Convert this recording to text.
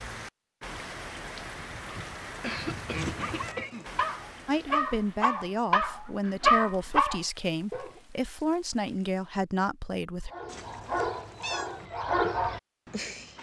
Might have been badly off when the terrible 50s came if Florence Nightingale had not played with her.